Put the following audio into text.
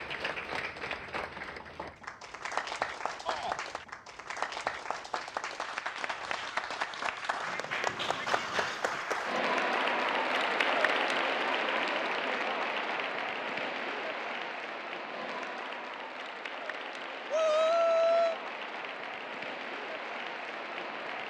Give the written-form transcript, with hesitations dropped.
(no speech)